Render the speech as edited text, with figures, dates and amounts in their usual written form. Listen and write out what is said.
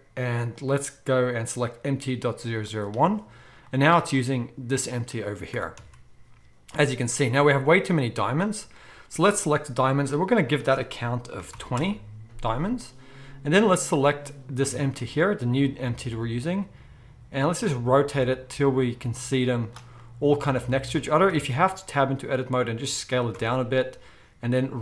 and let's go and select empty.001. And now it's using this empty over here. As you can see, now we have way too many diamonds. So let's select diamonds, and we're going to give that a count of 20 diamonds. And then let's select this empty here, the new empty that we're using. And let's just rotate it till we can see them all kind of next to each other. If you have to tab into edit mode and just scale it down a bit, and then